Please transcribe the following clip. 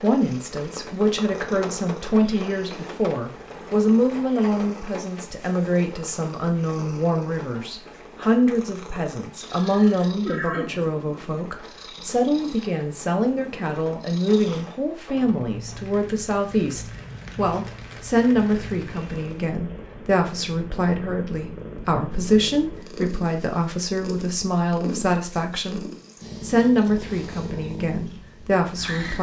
One instance, which had occurred some 20 years before, was a movement among the peasants to emigrate to some unknown warm rivers. Hundreds of peasants, among them the Bogocharovo folk, suddenly began selling their cattle and moving in whole families toward the southeast. "Well, send number 3 company again," the officer replied hurriedly. "Our position?" replied the officer with a smile of satisfaction. "Send number 3 company again," the officer replied.